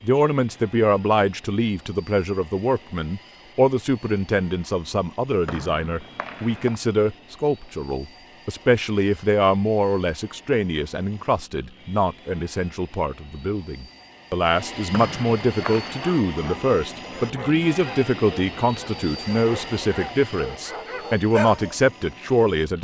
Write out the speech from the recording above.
the ornaments that we are obliged to leave to the pleasure of the workman or the superintendence of some other designer we consider sculptural, especially if they are more or less extraneous and encrusted, not an essential part of the building. The last is much more difficult to do than the first, but degrees of difficulty constitute no specific difference, and you will not accept it surely as a